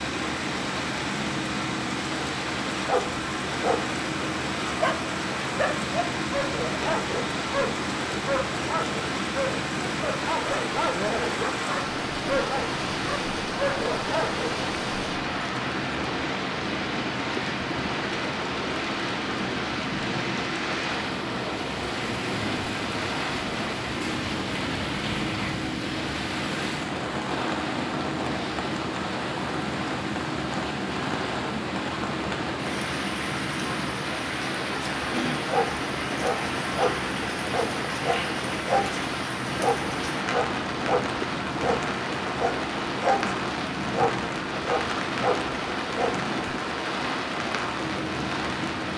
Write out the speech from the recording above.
(no speech)